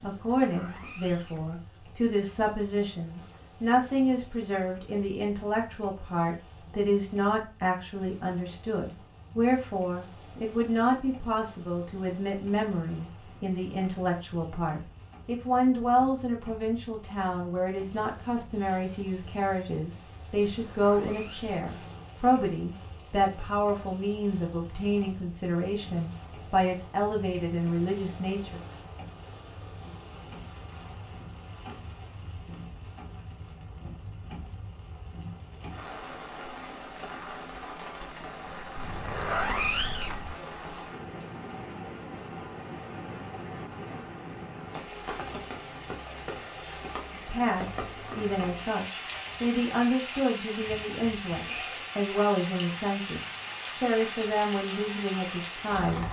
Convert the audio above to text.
According, therefore, to this supposition, nothing is preserved in the intellectual part that is not actually understood: wherefore it would not be possible to admit memory in the intellectual part. If one dwells in a provincial town where it is not customary to use carriages, they should go in a chair. Probity, that powerful means of obtaining consideration by its elevated and religious nature, past, even as such, may be understood to be in the intellect as well as in the senses. Say for them when visiting at this time